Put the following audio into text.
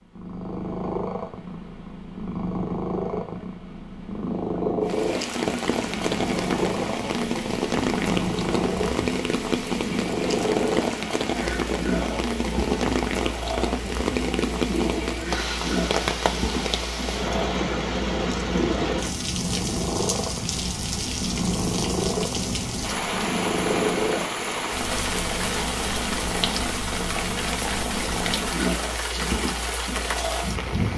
(no speech)